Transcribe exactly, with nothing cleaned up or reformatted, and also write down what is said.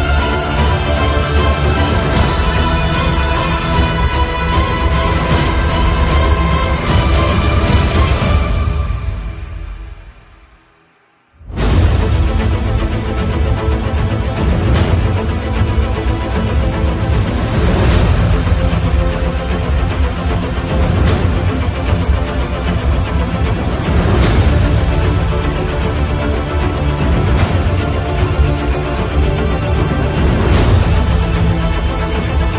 (no speech)